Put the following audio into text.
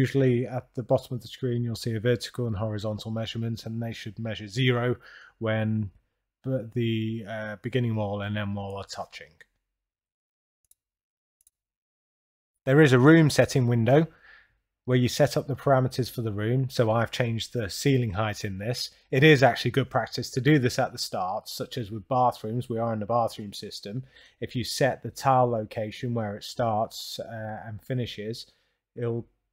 Usually at the bottom of the screen you'll see a vertical and horizontal measurement, and they should measure 0 when the beginning wall and end wall are touching. There is a room setting window where you set up the parameters for the room. So I've changed the ceiling height in this. It is actually good practice to do this at the start, such as with bathrooms. We are in the bathroom system. If you set the tile location where it starts and finishes, it'll